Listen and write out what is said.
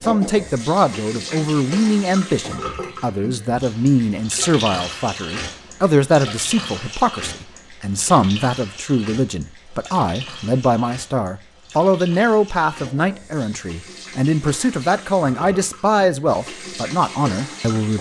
Some take the broad road of overweening ambition, others that of mean and servile flattery, others that of deceitful hypocrisy, and some that of true religion. But I, led by my star, follow the narrow path of knight-errantry, and in pursuit of that calling I despise wealth, but not honor. I will